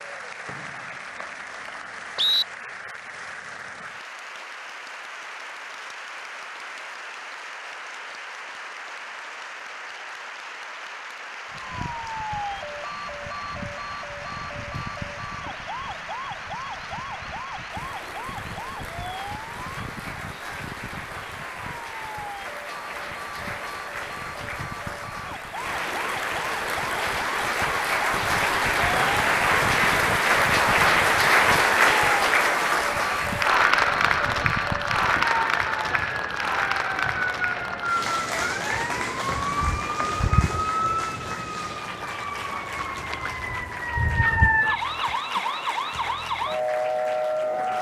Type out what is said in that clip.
(no speech)